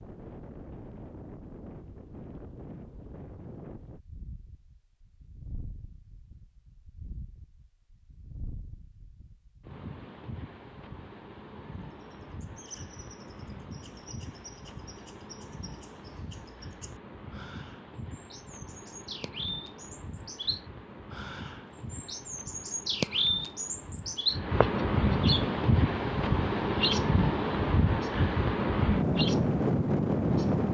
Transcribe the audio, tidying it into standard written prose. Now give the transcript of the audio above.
(no speech)